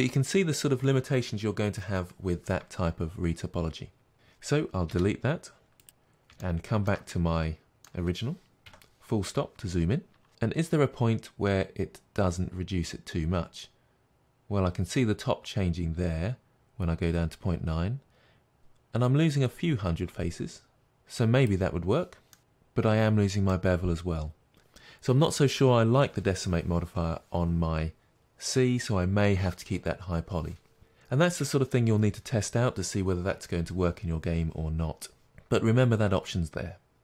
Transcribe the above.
You can see the sort of limitations you're going to have with that type of retopology. So I'll delete that and come back to my original, full stop to zoom in. And is there a point where it doesn't reduce it too much? Well, I can see the top changing there when I go down to 0.9, and I'm losing a few hundred faces, so maybe that would work, but I am losing my bevel as well. So I'm not so sure I like the decimate modifier on my C, so I may have to keep that high poly. And that's the sort of thing you'll need to test out to see whether that's going to work in your game or not. But remember that option's there.